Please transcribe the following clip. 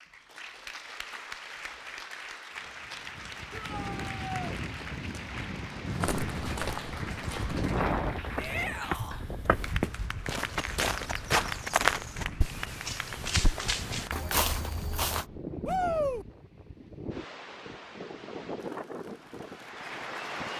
(no speech)